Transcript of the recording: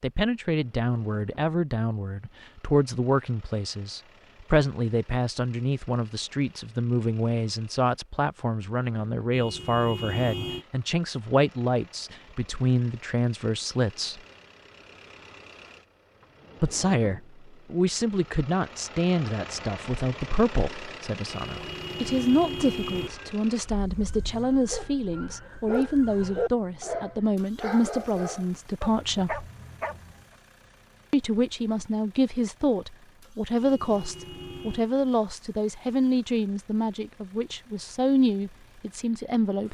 They penetrated downward, ever downward, towards the working places. Presently they passed underneath one of the streets of the moving ways and saw its platforms running on their rails far overhead, and chinks of white lights between the transverse slits. "But sire, we simply could not stand that stuff without the purple," said Asano. "It is not difficult to understand Mr. Challoner's feelings, or even those of Doris, at the moment of Mr. Brotherson's departure, to which he must now give his thought, whatever the cost, whatever the loss to those heavenly dreams the magic of which was so new it seemed to envelope